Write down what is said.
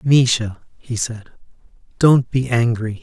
"Misha," he said, "don't be angry.